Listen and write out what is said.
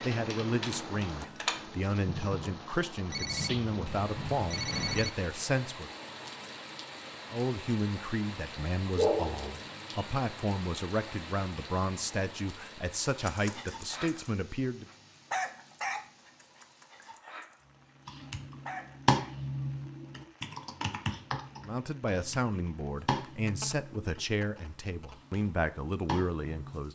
They had a religious ring. The unintelligent Christian could sing them without a qualm, yet their sense was old human creed that man was all. A platform was erected round the bronze statue at such a height that the statesman appeared mounted by a sounding board and set with a chair and table, leaned back a little wearily and closed